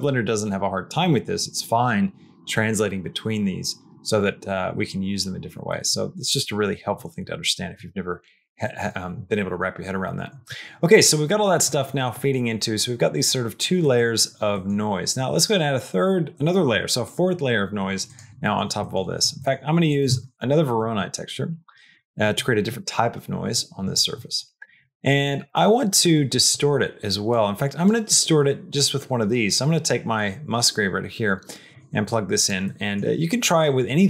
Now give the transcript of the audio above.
Blender doesn't have a hard time with this. It's fine translating between these so that we can use them in different ways. So it's just a really helpful thing to understand if you've never been able to wrap your head around that. Okay, so we've got all that stuff now feeding into, so we've got these sort of 2 layers of noise. Now let's go ahead and add another layer, so a 4th layer of noise now on top of all this. In fact, I'm going to use another Voronoi texture to create a different type of noise on this surface. And I want to distort it as well. In fact, I'm going to distort it just with one of these. So I'm going to take my Musgrave right here and plug this in. And you can try it with anything